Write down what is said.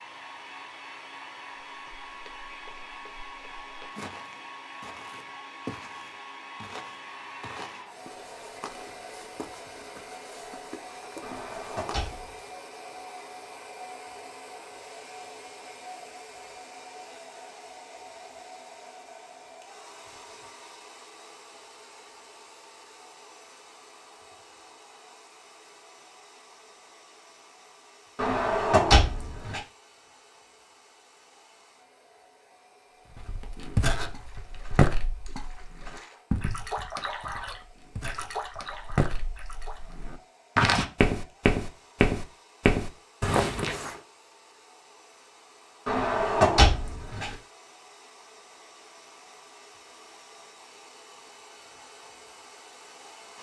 (no speech)